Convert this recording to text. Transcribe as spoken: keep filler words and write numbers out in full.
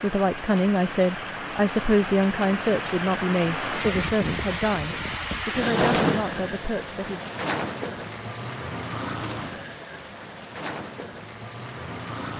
With like cunning I said, I supposed the unkind search would not be made till the servant had died, because I doubted not that the perch that he